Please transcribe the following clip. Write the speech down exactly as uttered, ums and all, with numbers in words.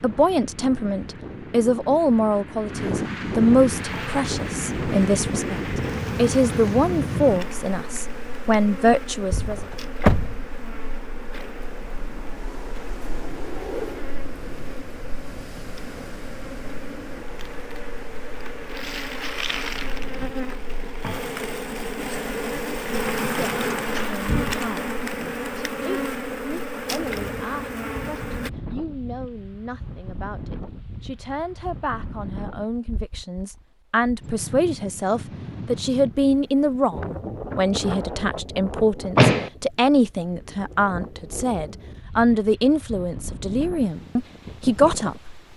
A buoyant temperament is of all moral qualities the most precious in this respect. It is the one force in us when virtuous resolution. Nothing about it. She turned her back on her own convictions and persuaded herself that she had been in the wrong when she had attached importance to anything that her aunt had said under the influence of delirium. He got up